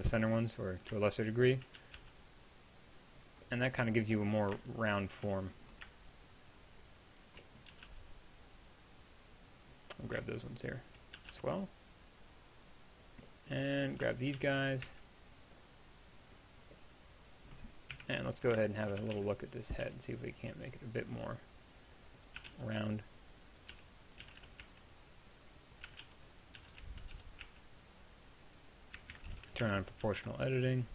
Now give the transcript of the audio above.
the center ones, or to a lesser degree. And that kind of gives you a more round form. I'll grab those ones here as well. And grab these guys. And let's go ahead and have a little look at this head, see if we can't make it a bit more round. Turn on proportional editing.